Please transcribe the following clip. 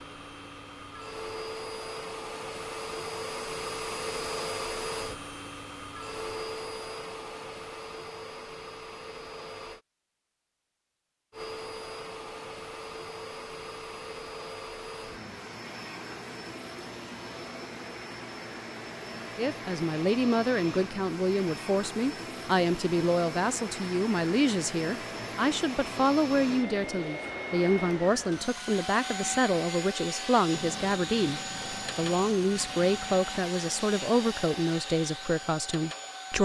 If, as my lady mother and good Count William would force me, I am to be loyal vassal to you, my lieges here, I should but follow where you dare to lead. The young von Borsland took from the back of the settle over which it was flung his gabardine, the long, loose gray cloak that was a sort of overcoat in those days of queer costume.